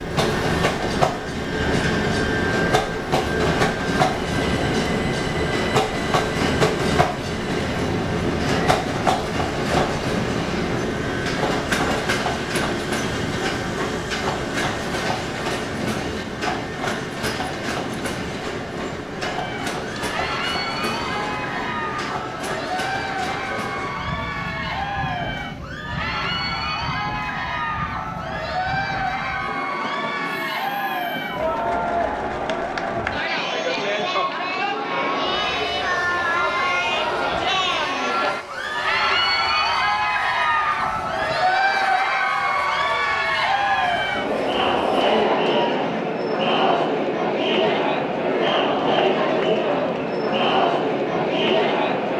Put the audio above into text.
(no speech)